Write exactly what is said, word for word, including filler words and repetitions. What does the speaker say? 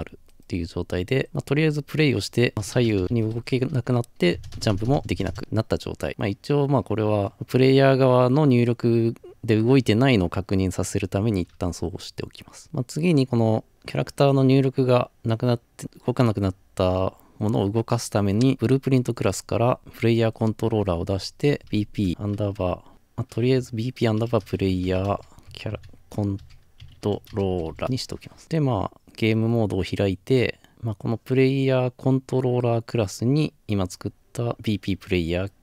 あるっていう状態で、まあ、とりあえずプレイをして、まあ、左右に動けなくなってジャンプもできなくなった状態。まあ、一応まあこれはプレイヤー側の入力で動いてないのを確認させるために一旦そうしておきます。まあ、次にこのキャラクターの入力がなくなって動かなくなったものを動かすためにブループリントクラスからプレイヤーコントローラーを出して ビーピー アンダーバー、まあ、とりあえず ビーピー アンダーバープレイヤーキャラコントローラーにしておきます。でまあゲームモードを開いて、まあ、このプレイヤーコントローラークラスに今作った ビーピー プレイヤー